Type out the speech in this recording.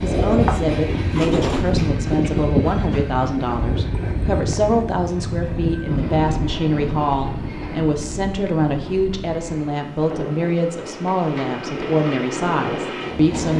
His own exhibit, made at a personal expense of over $100,000, covered several thousand square feet in the vast machinery hall and was centered around a huge Edison lamp built of myriads of smaller lamps of ordinary size. Read some